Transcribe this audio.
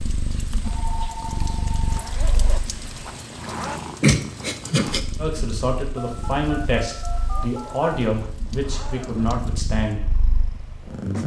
Works resorted to the final test, the ordeal which we could not withstand.